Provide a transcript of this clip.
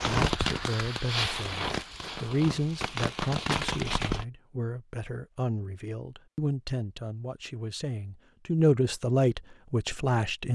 opposite their benefit. The reasons that prompted suicide were better unrevealed. Too intent on what she was saying to notice the light which flashed in